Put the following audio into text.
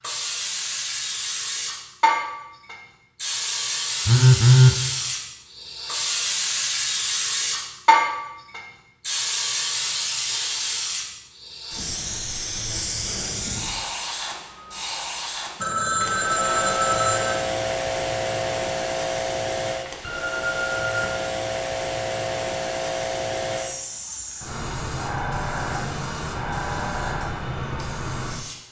(no speech)